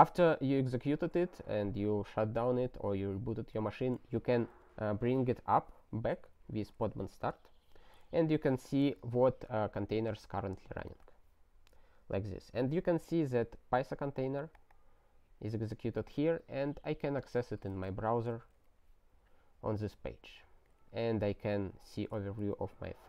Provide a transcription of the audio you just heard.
After you executed it and you shut down it or you rebooted your machine, you can bring it up back with Podman start, and you can see what containers currently running, like this. And you can see that Python container is executed here, and I can access it in my browser on this page, and I can see overview of my